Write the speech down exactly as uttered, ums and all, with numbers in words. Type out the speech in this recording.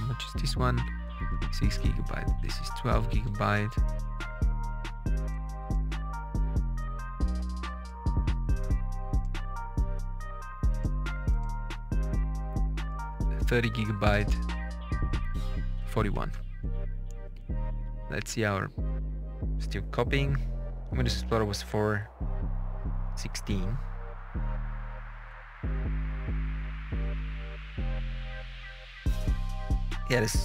how much is this one? six gigabyte. This is twelve gigabyte. thirty gigabyte. forty-one. Let's see our still copying. Windows Explorer was four sixteen. Yeah, this